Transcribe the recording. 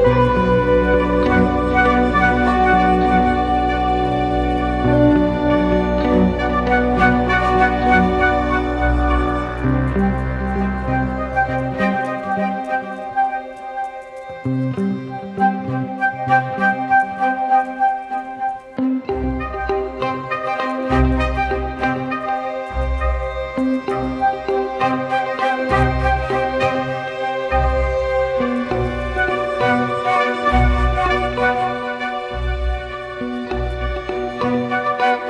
(no speech)